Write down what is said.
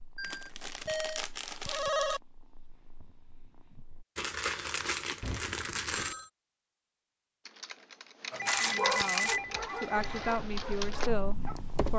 How to act without me fewer still.